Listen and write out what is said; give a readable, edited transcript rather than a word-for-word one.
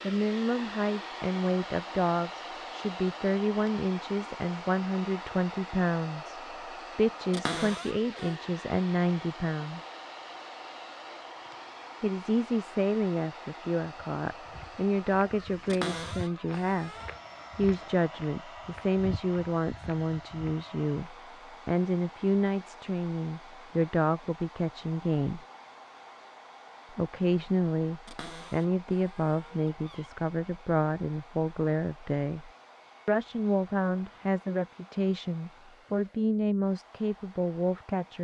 The minimum height and weight of dogs should be 31 inches and 120 pounds. Bitches 28 inches and 90 pounds. It is easy sailing after you are caught, and your dog is your greatest friend you have. Use judgment, the same as you would want someone to use you, and in a few nights' training, your dog will be catching game. Occasionally, any of the above may be discovered abroad in the full glare of day. The Russian Wolfhound has a reputation for being a most capable wolf catcher